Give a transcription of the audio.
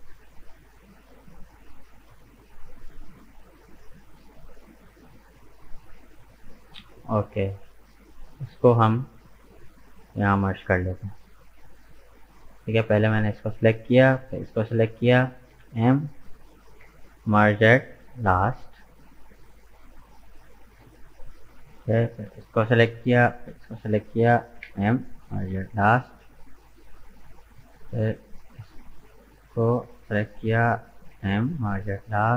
Okay, इसको हम यहाँ मर्ज कर लेते हैं। ठीक है, पहले मैंने इसको सिलेक्ट किया, फिर इसको सिलेक्ट किया, एम मर्ज एट लास्ट, फिर इसको सेलेक्ट किया, इसको सेलेक्ट किया, एम मर्ज एट लास्ट, फिर इसको सेलेक्ट किया, एम मर्ज एट लास्ट,